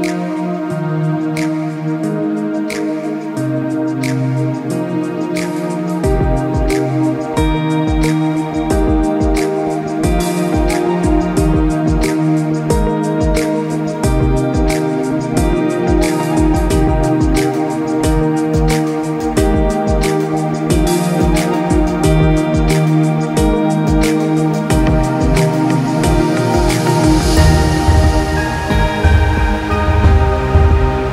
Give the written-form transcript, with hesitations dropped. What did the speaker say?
(no speech)